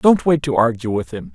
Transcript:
Don't wait to argue with him.